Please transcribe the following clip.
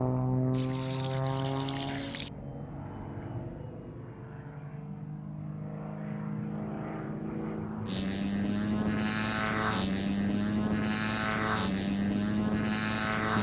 (no speech)